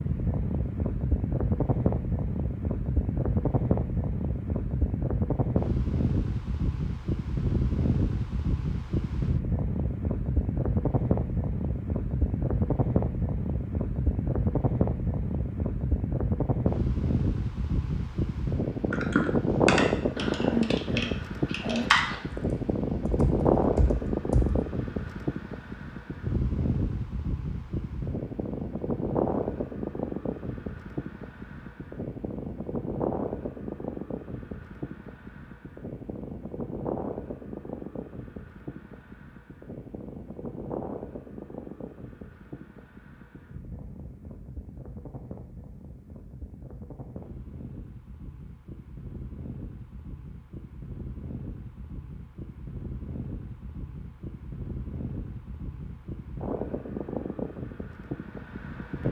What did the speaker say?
(no speech)